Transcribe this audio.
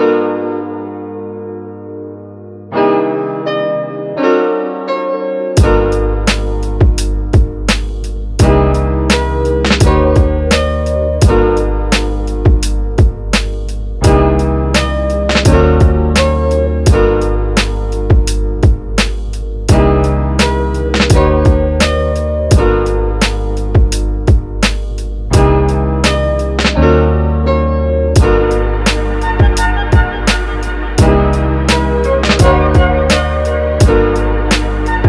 (no speech)